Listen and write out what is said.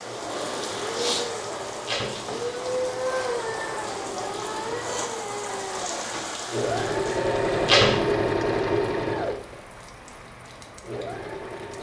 (no speech)